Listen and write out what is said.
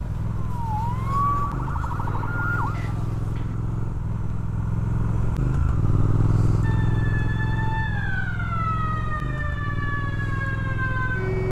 (no speech)